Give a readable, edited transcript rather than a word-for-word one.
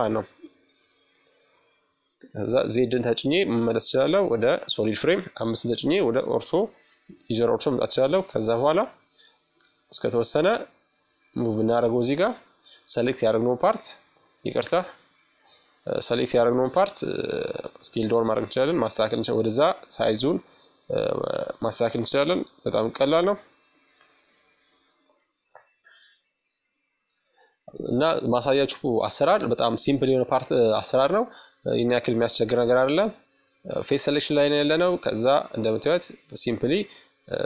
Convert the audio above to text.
ነው ከዛ ዜድን ተጭኜ መመለስ ይችላል ወደ ሶሊድ ፍሬም 5 ተጭኜ ወደ ኦርቶ ዩዘር ኦርቶ መጣት ይችላል ከዛ በኋላ እስከ ተወሰነ ሙቭ እናደርገው እዚህ ጋር ሴሌክት ያደርግነው ፓርት ይቅርታ ሴሌክት ያደርግነው ፓርት ስኬል ዶር ማድረግ እንችላለን ማስተካከል እንችላለን ወደዛ ሳይዙን ማስተካከል እንችላለን በጣም ቀላል ነው እና ማሳያችሁ አሰራር በጣም ሲምፕል የሆነ ፓርት አሰራር ነው ይሄን ያክል የሚያስቸግር ነገር አይደለም ፌስ ሴሌክሽን ላይ ነው ያለነው ከዛ እንደምታዩት ሲምፕሊ